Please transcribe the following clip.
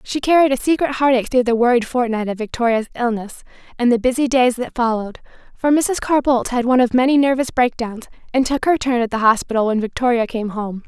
She carried a secret heartache through the worried fortnight of Victoria's illness and the busy days that followed, for Mrs. Carr-Boldt had one of many nervous breakdowns and took her turn at the hospital when Victoria came home.